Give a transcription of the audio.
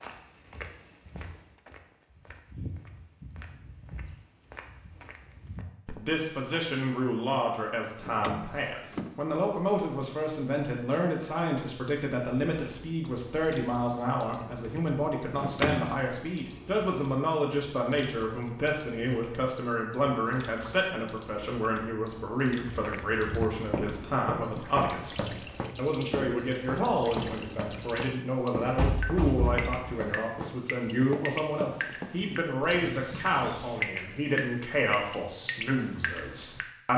This position grew larger as time passed. When the locomotive was first invented, learned scientists predicted that the limit of speed was 30 miles an hour, as the human body could not stand the higher speed. Ted was a monologist by nature, whom destiny, with customary blundering, had set in a profession wherein he was bereaved for the greater portion of his time of an audience. I wasn't sure you would get here at all, in point of fact, for I didn't know whether that old fool I talked to in your office would send you or someone else. He'd been raised a cow pony, and he didn't care for snoozers.